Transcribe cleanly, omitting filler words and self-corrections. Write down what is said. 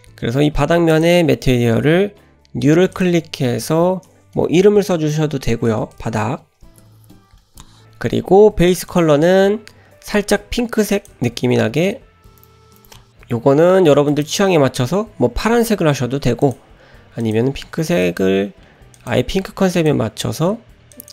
그래서 이 바닥면에 매테리얼을 뉴를 클릭해서 뭐 이름을 써주셔도 되고요. 바닥. 그리고 베이스 컬러는 살짝 핑크색 느낌이 나게, 요거는 여러분들 취향에 맞춰서 뭐 파란색을 하셔도 되고, 아니면 핑크색을 아예 핑크 컨셉에 맞춰서